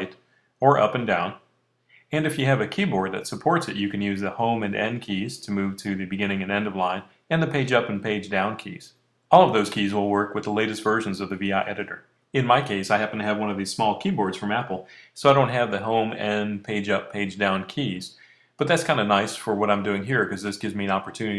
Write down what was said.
or up and down. And if you have a keyboard that supports it, you can use the home and end keys to move to the beginning and end of line, and the page up and page down keys. All of those keys will work with the latest versions of the VI Editor. In my case, I happen to have one of these small keyboards from Apple, so I don't have the home, end, page up, page down keys. But that's kind of nice for what I'm doing here, because this gives me an opportunity